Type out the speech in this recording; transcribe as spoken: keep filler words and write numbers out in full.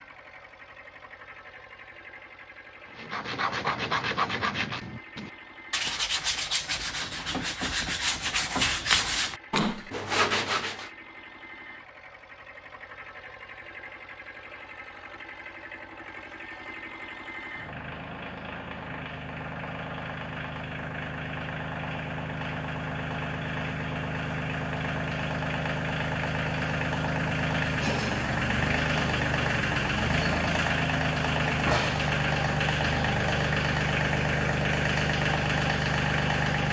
(no speech)